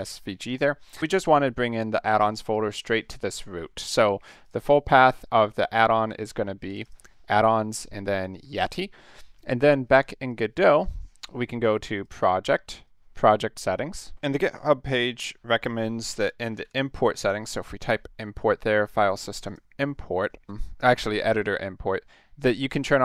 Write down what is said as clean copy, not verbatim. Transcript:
SVG there. We just want to bring in the add-ons folder straight to this root. So the full path of the add-on is going to be add-ons and then Yeti. And then back in Godot, we can go to project settings. And the GitHub page recommends that in the import settings, so if we type import there, file system import, actually editor import, that you can turn